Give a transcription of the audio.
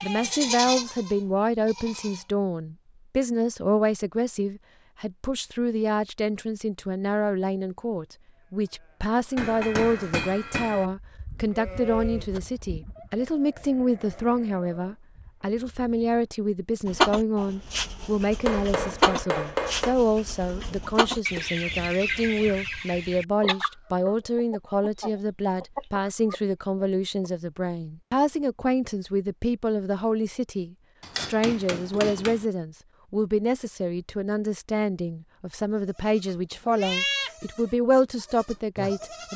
The massive valves had been wide open since dawn. Business, always aggressive, had pushed through the arched entrance into a narrow lane and court, which, passing by the walls of the great tower, conducted on into the city. A little mixing with the throng, however, a little familiarity with the business going on, will make analysis possible. So also the consciousness and the directing will may be abolished by altering the quality of the blood passing through the convolutions of the brain. Passing acquaintance with the people of the holy city, strangers as well as residents, will be necessary to an understanding of some of the pages which follow. It will be well to stop at the gate